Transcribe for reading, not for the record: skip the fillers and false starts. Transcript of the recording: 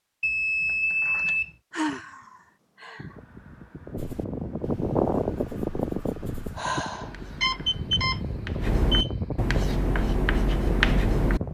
(no speech)